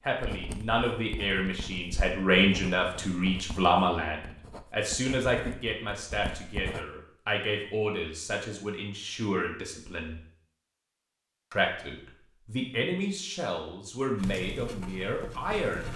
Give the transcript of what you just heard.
Happily, none of the air machines had range enough to reach Vlamaland. As soon as I could get my staff together, I gave orders such as would ensure discipline. Kragtug. The enemy's shells were made of mere iron.